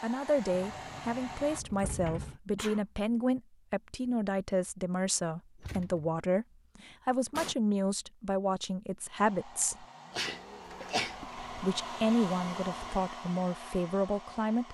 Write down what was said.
Another day, having placed myself between a penguin Aptenodytes demersa and the water, I was much amused by watching its habits, which anyone would have thought a more favorable climate